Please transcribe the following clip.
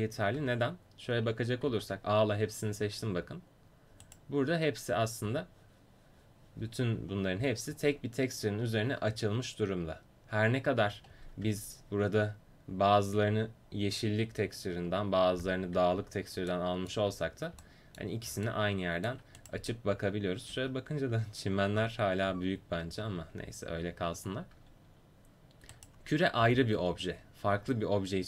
yeterli. Neden? Şöyle bakacak olursak A'la hepsini seçtim bakın. Burada hepsi aslında, bütün bunların hepsi tek bir texture'ın üzerine açılmış durumda. Her ne kadar biz burada bazılarını yeşillik texture'ından, bazılarını dağlık texture'dan almış olsak da hani ikisini aynı yerden açıp bakabiliyoruz. Şöyle bakınca da çimenler hala büyük bence ama neyse öyle kalsınlar. Küre ayrı bir obje. Farklı bir obje